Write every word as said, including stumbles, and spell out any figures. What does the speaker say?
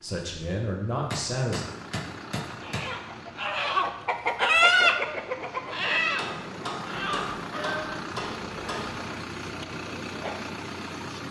Such men are not satisfied.